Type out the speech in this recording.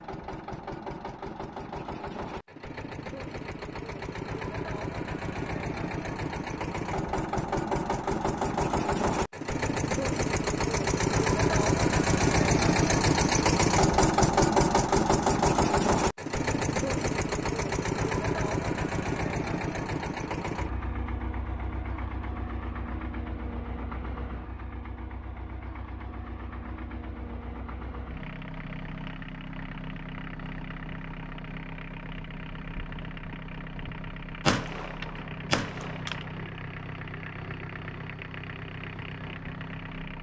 (no speech)